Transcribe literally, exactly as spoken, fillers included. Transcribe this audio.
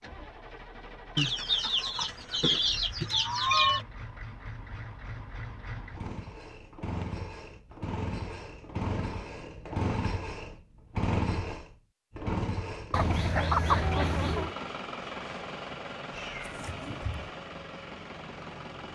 (no speech)